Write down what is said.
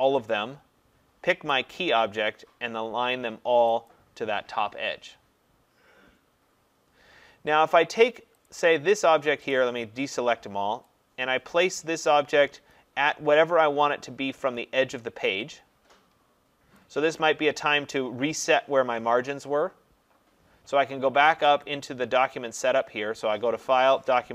all of them, pick my key object, and align them all to that top edge. Now if I take, say, this object here, let me deselect them all, and I place this object at whatever I want it to be from the edge of the page. So this might be a time to reset where my margins were. So I can go back up into the document setup here. So I go to File, Document